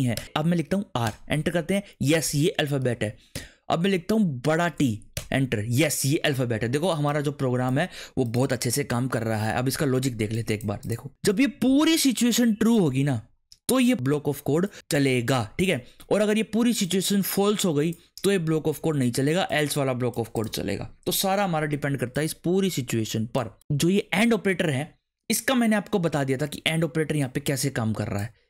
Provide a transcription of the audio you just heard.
है। अब मैं लिखता हूँ R, एंटर करते हैं, यस ये अल्फ़ाबेट है। अब मैं लिखता हूँ बड़ा T, एंटर, यस ये अल्फ़ाबेट है। देखो हमारा जो प्रोग्राम है वो बहुत अच्छे से काम कर रहा है। अब इसका लॉजिक देख लेते हैं एक बार। देखो जब ये पूरी सिचुएशन ट्रू होगी ना तो ये ब्लॉक ऑफ कोड चलेगा, ठीक है। और अगर ये पूरी सिचुएशन फॉल्स हो गई तो ये ब्लॉक ऑफ कोड नहीं चलेगा, एल्स वाला ब्लॉक ऑफ कोड चलेगा। तो सारा हमारा डिपेंड करता है इस पूरी सिचुएशन पर। जो ये एंड ऑपरेटर है इसका मैंने आपको बता दिया था कि एंड ऑपरेटर यहाँ पे कैसे काम कर रहा है।